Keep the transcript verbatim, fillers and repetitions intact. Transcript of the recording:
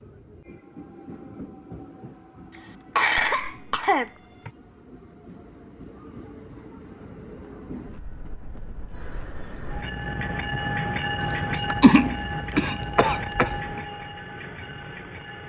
(no speech)